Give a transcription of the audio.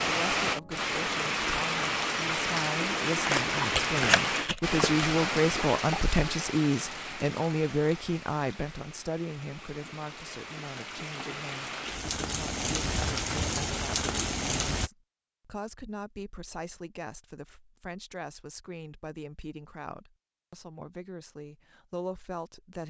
The luster of good fortune shone in his smiling, listening, and explaining, with his usual graceful, unpretentious ease, and only a very keen eye bent on studying him could have marked a certain amount of change in him which was felt to be apparent during that class of 18 months. The cause could not be precisely guessed, for the French dress was screened by the impeding crowd. Also more vigorously, Lolo felt that